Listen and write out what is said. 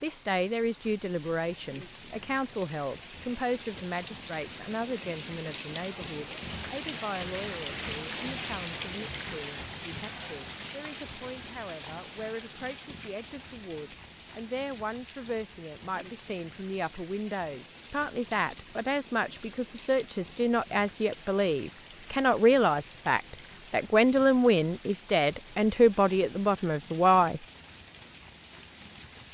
This day there is due deliberation, a council held, composed of the magistrates and other gentlemen of the neighbourhood, aided by a lawyer or two, in the challenge of miscreants to be captured. There is a point, however, where it approaches the edge of the wood, and there one traversing it might be seen from the upper windows. Partly that, but as much because the searchers do not as yet believe, cannot realise the fact, that Gwendoline Wynn is dead and her body at the bottom of the Wye.